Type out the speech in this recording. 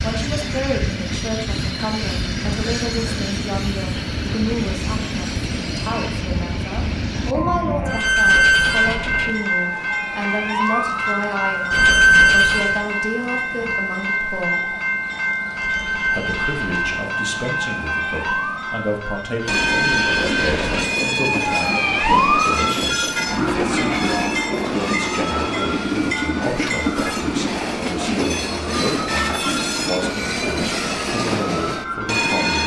When she was buried in the church of the convent at the little distance yonder, the moon was upward, towards the matter. All my lord had died, followed the funeral, and there was not a dry eye in her, for she had done a deal of good among the poor. Had the privilege of dispensing with the cook, and of partaking of the guests, till the time of delicious, with secret, with its general rules and optional practice, receiving on the road was enforced as a rule for the common